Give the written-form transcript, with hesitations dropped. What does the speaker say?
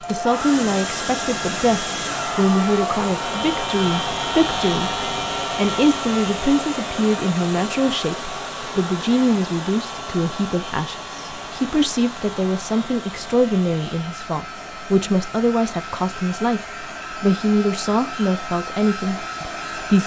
The Sultan and I expected but death when we heard a cry of victory, victory, and instantly the princess appeared in her natural shape, but the genie was reduced to a heap of ashes. He perceived that there was something extraordinary in his fall, which must otherwise have cost him his life, but he neither saw nor felt anything. He